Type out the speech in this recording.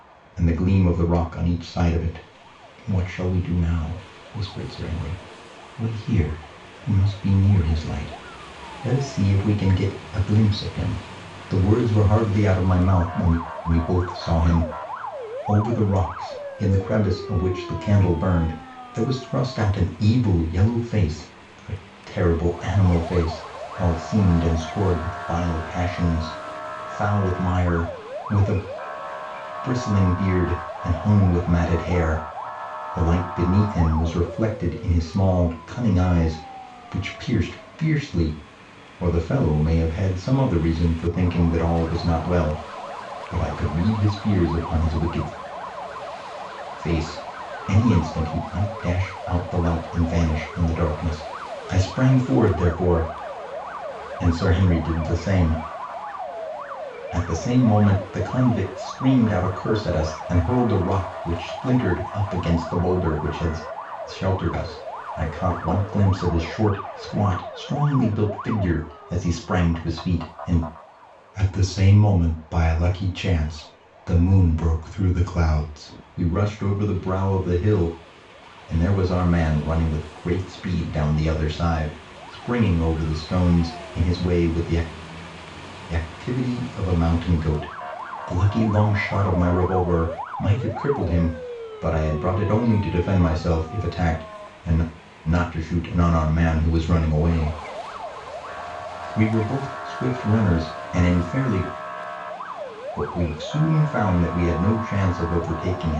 and the gleam of the rock on each side of it. "What shall we do now?" whispered Sir Henry. "Wait here. We must be near his light. Let us see if we can get a glimpse of him." The words were hardly out of my mouth when we both saw him. Over the rocks, in the crevice of which the candle burned, there was thrust out an evil yellow face, a terrible animal face, all seamed and scored with vile passions, foul with mire, with a bristling beard and hung with matted hair. The light beneath him was reflected in his small, cunning eyes, which pierced fiercely, or the fellow may have had some other reason for thinking that all was not well, but I could read his fears upon his wicked face. Any instant he might dash out the light and vanish in the darkness. I sprang forward, therefore, and Sir Henry did the same. At the same moment, the convict screamed out a curse at us and hurled a rock which splintered up against the boulder which had sheltered us. I caught one glimpse of his short, squat, strongly built figure as he sprang to his feet, and at the same moment, by a lucky chance, the moon broke through the clouds. We rushed over the brow of the hill, and there was our man running with great speed down the other side, springing over the stones in his way with the activity of a mountain goat. The lucky long shot of my revolver might have crippled him, but I had brought it only to defend myself if attacked, and not to shoot an unarmed man who was running away. We were both swift runners, and in fairly, but we soon found that we had no chance of overtaking him.